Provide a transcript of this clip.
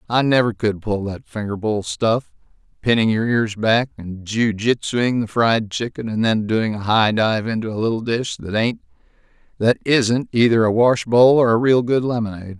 I never could pull that finger bowl stuff, pinning your ears back and jiu-jitsuing the fried chicken and then doing a high dive into a little dish that isn't either a wash bowl or a real good lemonade.